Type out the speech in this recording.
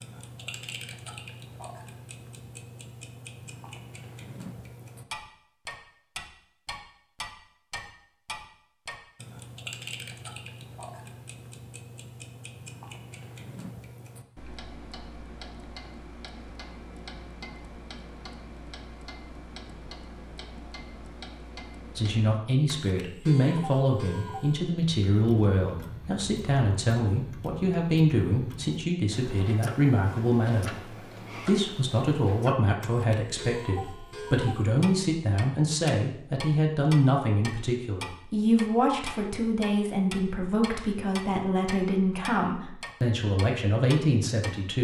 Does you not any spirit who may follow him into the material world? Now sit down and tell me what you have been doing since you disappeared in that remarkable manner. This was not at all what Mountjoy had expected, but he could only sit down and say that he had done nothing in particular. You've watched for 2 days and been provoked because that letter didn't come. The presidential election of 1872